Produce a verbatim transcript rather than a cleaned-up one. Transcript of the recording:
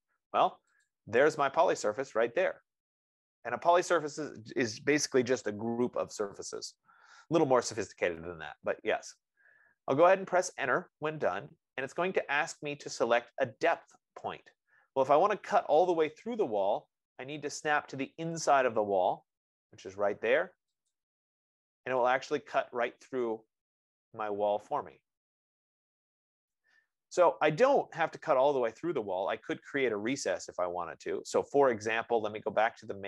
Well, there's my polysurface right there. And a polysurface is, is basically just a group of surfaces. A little more sophisticated than that, but yes. I'll go ahead and press enter when done, and it's going to ask me to select a depth point. Well, if I want to cut all the way through the wall, I need to snap to the inside of the wall, which is right there, and it will actually cut right through my wall for me. So I don't have to cut all the way through the wall. I could create a recess if I wanted to. So for example, let me go back to the